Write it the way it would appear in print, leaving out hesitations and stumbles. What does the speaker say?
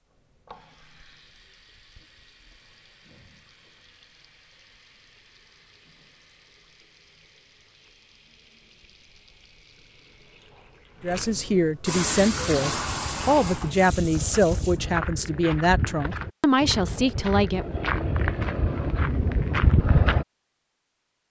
Dresses here to be sent forth, all but the Japanese silk, which happens to be in that trunk. I shall seek till I get